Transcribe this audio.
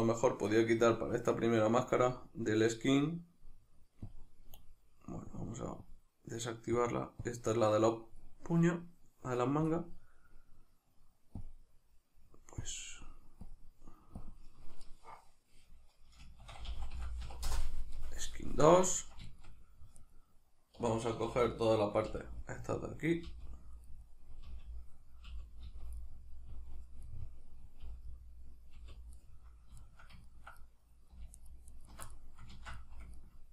A lo mejor podía quitar para esta primera máscara del skin. Bueno, vamos a desactivarla. Esta es la de los puños, la de las mangas. Pues skin 2. Vamos a coger toda la parte esta de aquí.